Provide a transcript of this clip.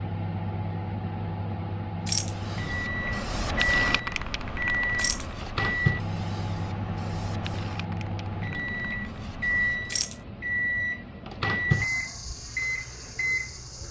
(no speech)